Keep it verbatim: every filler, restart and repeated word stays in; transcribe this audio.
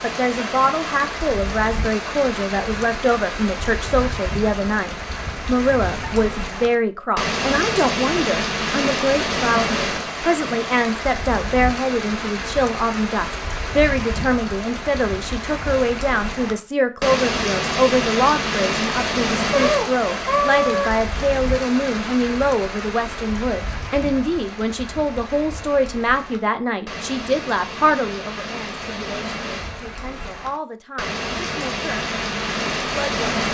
But there's a bottle half full of raspberry cordial that was left over from the church social the other night. Marilla was very cross, and I don't wonder. I'm a great trouser. Presently Anne stepped out bareheaded into the chill autumn dusk. Very determinedly and steadily she took her way down through the sere clover fields, over the log bridge, and up through the spruce grove, lighted by a pale little moon hanging low over the western woods. And indeed, when she told the whole story to Matthew that night, she did laugh heartily over Anne's tribulation. Her pencil all the time just made her blood run